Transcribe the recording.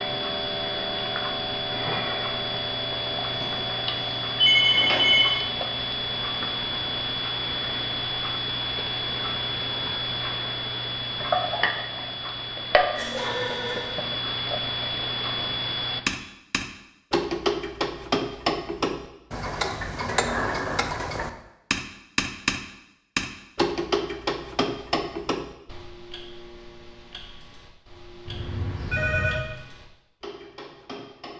(no speech)